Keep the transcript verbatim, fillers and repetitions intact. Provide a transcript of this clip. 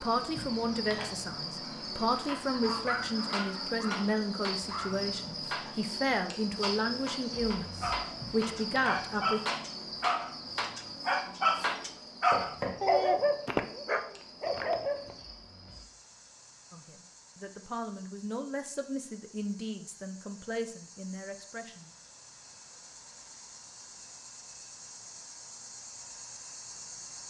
partly from want of exercise, partly from reflections on his present melancholy situation, he fell into a languishing illness, which begat apprehension. That the Parliament was no less submissive in deeds than complacent in their expression.